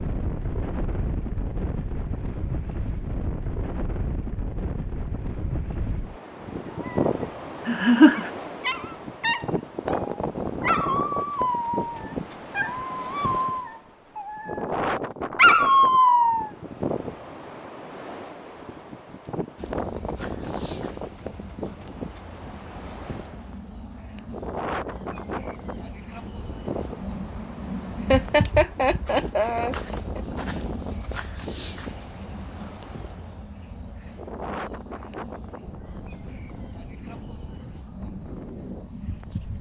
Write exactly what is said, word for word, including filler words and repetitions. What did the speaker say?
(no speech)